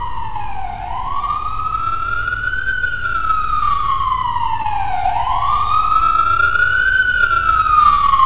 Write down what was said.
(no speech)